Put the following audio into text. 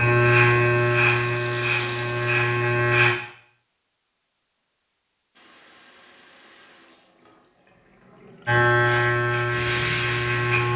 (no speech)